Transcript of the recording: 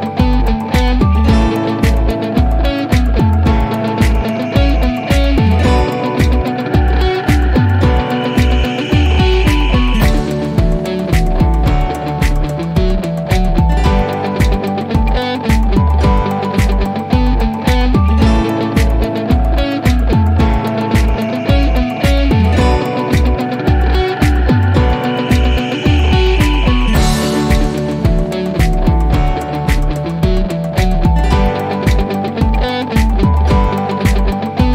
(no speech)